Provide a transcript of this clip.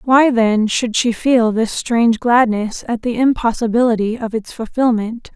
Why then should she feel this strange gladness at the impossibility of its fulfillment?